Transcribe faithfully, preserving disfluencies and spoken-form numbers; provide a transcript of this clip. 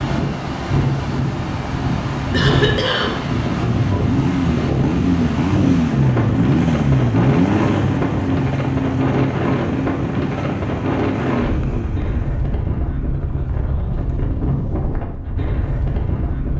(no speech)